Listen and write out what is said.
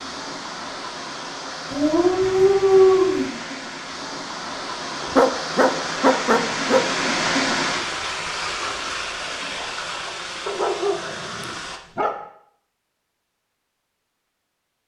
(no speech)